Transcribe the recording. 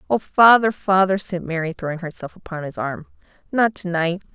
"Oh, Father, Father," said Mary, throwing herself upon his arm. "Not tonight.